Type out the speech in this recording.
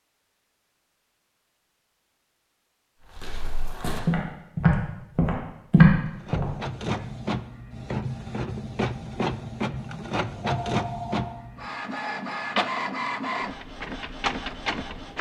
(no speech)